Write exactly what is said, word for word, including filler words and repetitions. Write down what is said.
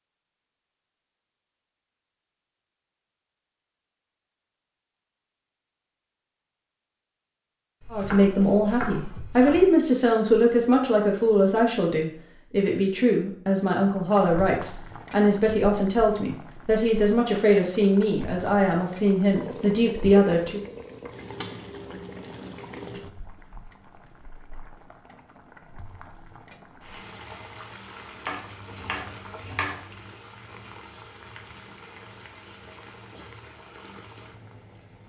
To make them all happy. I believe Mister Solmes will look as much like a fool as I shall do, if it be true, as my Uncle Harlow writes, and as Betty often tells me, that he is as much afraid of seeing me as I am of seeing him, the Duke the other too.